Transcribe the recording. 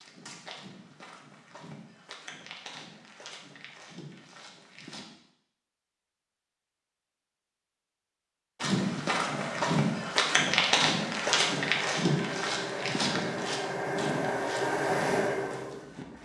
(no speech)